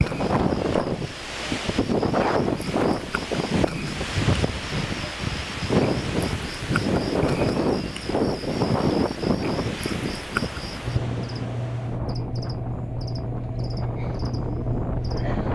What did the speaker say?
(no speech)